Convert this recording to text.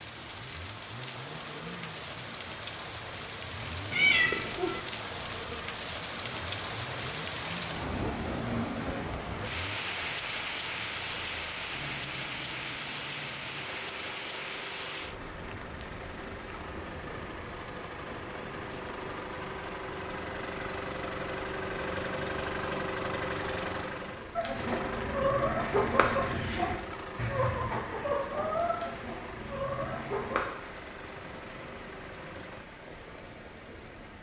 (no speech)